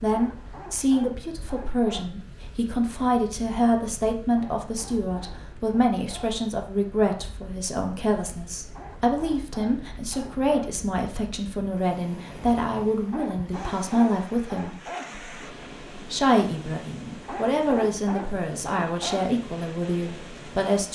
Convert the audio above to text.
Then, seeing the beautiful Persian, he confided to her the statement of the steward, with many expressions of regret for his own carelessness. I believed him, and so great is my affection for Noureddin that I would willingly pass my life with him. Shaykh Ibrahim, whatever is in the purse I will share equally with you, but as